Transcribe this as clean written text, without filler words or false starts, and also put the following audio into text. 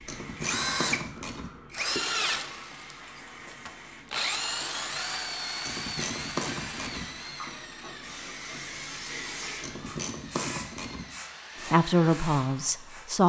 After a pause,